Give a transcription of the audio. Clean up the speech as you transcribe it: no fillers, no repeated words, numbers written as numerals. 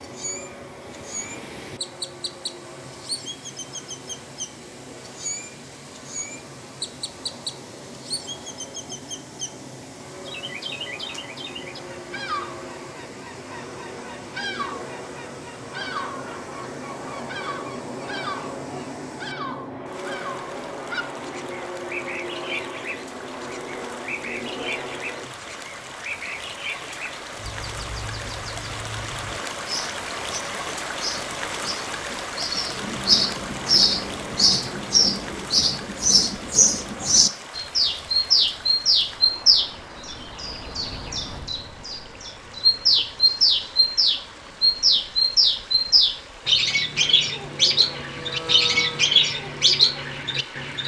(no speech)